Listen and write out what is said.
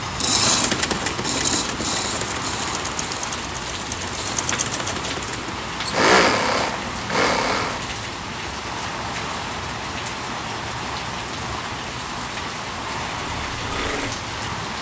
(no speech)